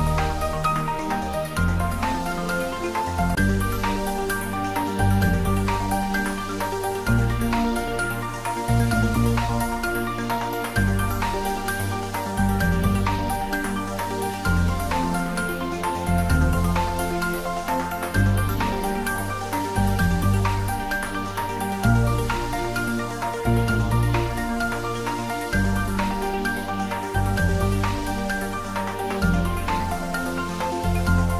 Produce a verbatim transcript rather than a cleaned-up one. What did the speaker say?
(no speech)